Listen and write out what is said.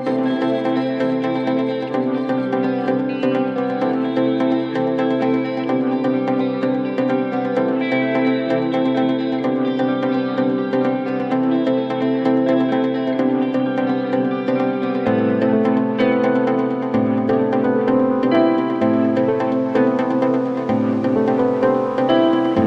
(no speech)